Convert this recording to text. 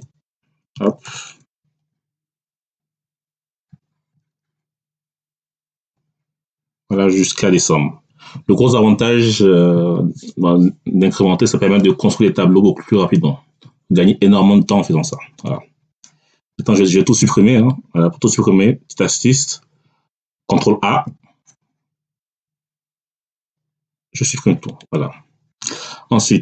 Hop. Voilà, jusqu'à décembre. Le gros avantage d'incrémenter, ça permet de construire les tableaux beaucoup plus rapidement. Gagner énormément de temps en faisant ça. Voilà. Maintenant, je vais tout supprimer. Hein. Voilà, pour tout supprimer, petite astuce. CTRL A. Je supprime tout. Voilà. Ensuite,